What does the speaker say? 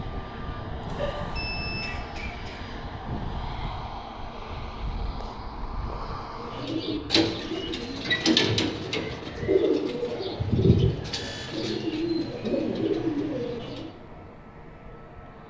(no speech)